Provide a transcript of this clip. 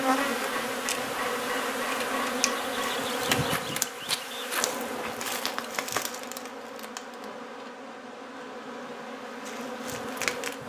(no speech)